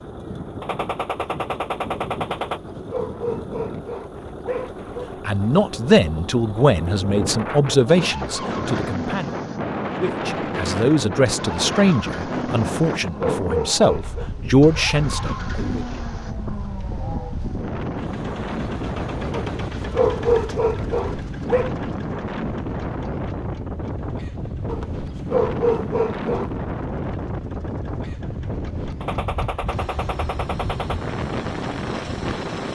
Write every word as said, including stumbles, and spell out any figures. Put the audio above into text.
And not then till Gwen has made some observations to the companion, which, as those addressed to the stranger, unfortunately for himself, George Shenstone omitted.